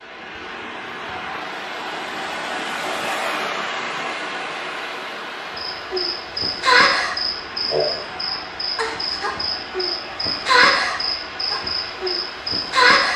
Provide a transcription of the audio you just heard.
(no speech)